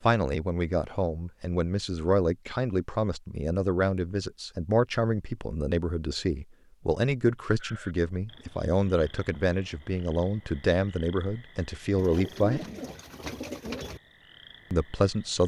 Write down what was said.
Finally, when we got home, and when Mrs. Roylake kindly promised me another round of visits and more charming people in the neighborhood to see, will any good Christian forgive me if I own that I took advantage of being alone to damn the neighborhood and to feel relieved by it? The pleasant southern